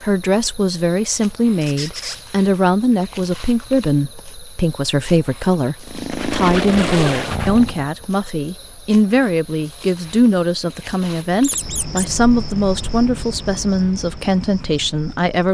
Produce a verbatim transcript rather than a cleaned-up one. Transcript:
Her dress was very simply made, and around the neck was a pink ribbon, pink was her favorite color, tied in a bow. My own cat, Muffy, invariably gives due notice of the coming event by some of the most wonderful specimens of cantation I ever